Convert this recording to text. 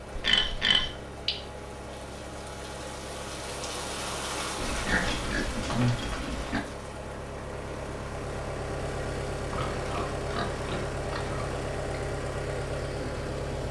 (no speech)